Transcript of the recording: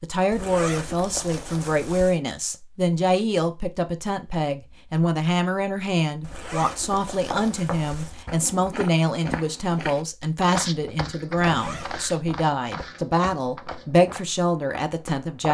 The tired warrior fell asleep from great weariness. Then Jael picked up a tent peg, and with a hammer in her hand, walked softly unto him, and smote the nail into his temples, and fastened it into the ground. So he died. The battle begged for shelter at the tent of Jael.